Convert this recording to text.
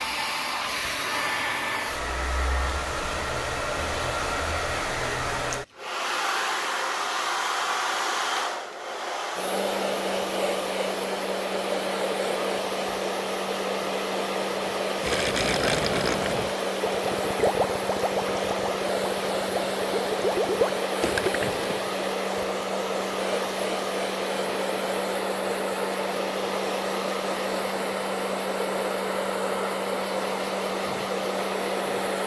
(no speech)